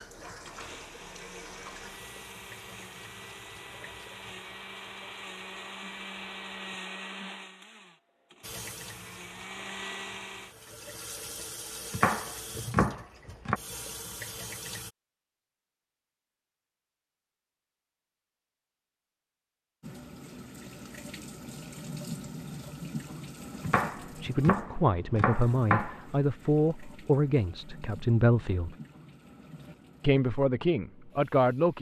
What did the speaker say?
She could not quite make up her mind, either for or against Captain Belfield. Came before the king, Utgard Loki.